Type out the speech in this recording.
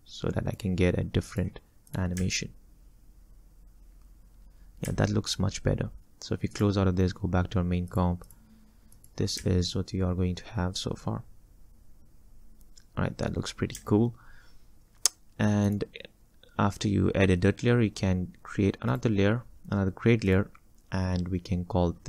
so that I can get a different animation. Yeah, that looks much better. So if we close out of this, go back to our main comp, this is what you are going to have so far. Alright, that looks pretty cool. And after you edit dirt layer, you can create another layer, another grade layer, and we can call